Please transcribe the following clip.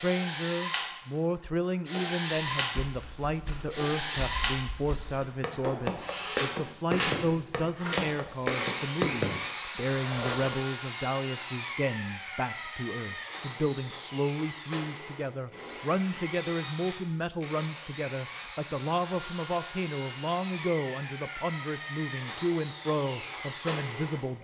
stranger, more thrilling even than had been the flight of the Earth after being forced out of its orbit, was the flight of those dozen air cars of the moon, bearing the rebels of Dalius' Gens back to Earth. The buildings slowly fused together, run together as molten metal runs together, like the lava from a volcano of long ago under the ponderous moving to and fro of some invisible